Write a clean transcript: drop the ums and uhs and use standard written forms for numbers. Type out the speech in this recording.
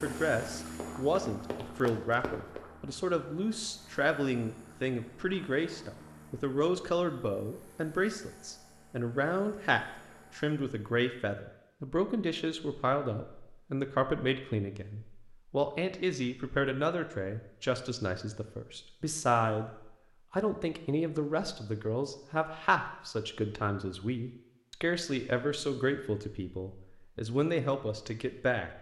Her dress wasn't a frilled wrapper, but a sort of loose traveling thing of pretty gray stuff, with a rose-colored bow and bracelets, and a round hat trimmed with a gray feather. The broken dishes were piled up, and the carpet made clean again, while Aunt Izzie prepared another tray just as nice as the first. Beside, I don't think any of the rest of the girls have half such good times as we, scarcely ever so grateful to people as when they help us to get back